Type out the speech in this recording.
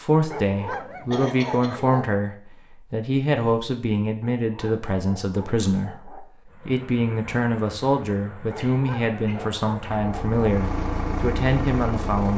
4th day, Ludovico informed her that he had hopes of being admitted to the presence of the prisoner, it being the turn of a soldier, with whom he had been for some time familiar, to attend him on the following